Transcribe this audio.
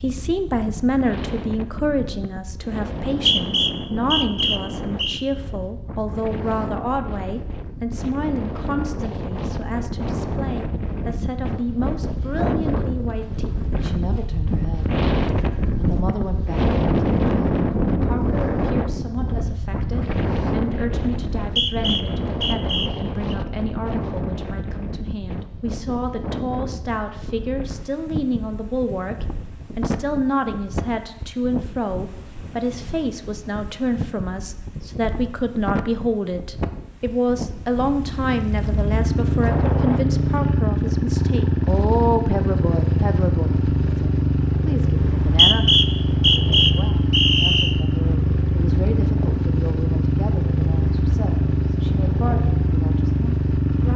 He seemed by his manner to be encouraging us to have patience, nodding to us in a cheerful, although rather odd way, and smiling constantly so as to display a set of the most brilliantly white teeth. But she never turned her head, and the mother went back into the bed. Parker appeared somewhat less affected, and urged me to dive at random into the cabin and bring up any article which might come to hand. We saw the tall, stout figure still leaning on the bulwark, and still nodding his head to and fro, but his face was now turned from us, so that we could not behold it. It was a long time, nevertheless, before I could convince Parker of his mistake. "Oh, peddler boy, please give me a banana." "Well," answered Peddler, "it was very difficult for the old woman to gather the bananas herself, so she made a bargain with our just one."